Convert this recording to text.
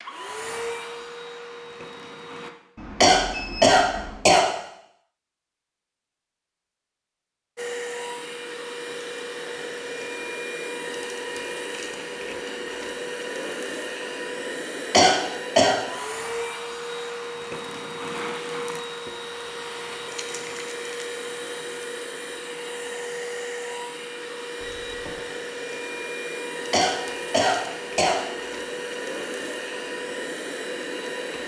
(no speech)